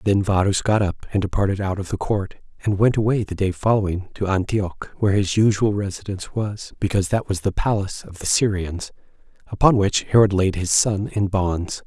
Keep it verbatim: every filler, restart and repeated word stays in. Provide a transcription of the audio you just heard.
Then Varus got up and departed out of the court, and went away the day following to Antioch, where his usual residence was, because that was the palace of the Syrians, upon which Herod laid his son in bonds.